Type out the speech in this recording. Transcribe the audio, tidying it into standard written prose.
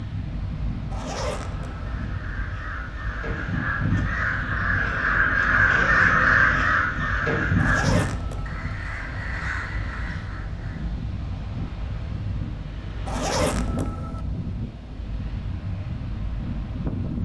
(no speech)